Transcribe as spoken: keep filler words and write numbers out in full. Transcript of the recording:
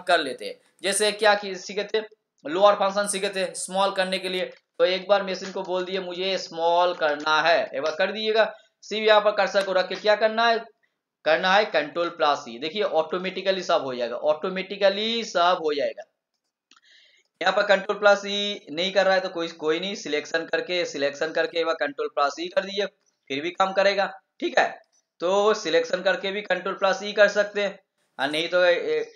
कर लेते हैं। जैसे क्या सीखे थे, लोअर फंक्शन सीखे थे स्मॉल करने के लिए, तो एक बार मशीन को बोल दिए मुझे स्मॉल करना है, एक बार कर दीजिएगा। सी यहाँ पर कर्सर को रख के क्या करना है, करना है कंट्रोल प्लस सी, देखिए ऑटोमेटिकली सब हो जाएगा, ऑटोमेटिकली सब हो जाएगा। यहाँ पर कंट्रोल प्लस सी नहीं कर रहा है तो कोई कोई नहीं, सिलेक्शन करके सिलेक्शन करके एक बार कंट्रोल प्लस सी कर दीजिए, फिर भी काम करेगा, ठीक है। तो सिलेक्शन करके भी कंट्रोल प्लस ई कर सकते हैं, और नहीं तो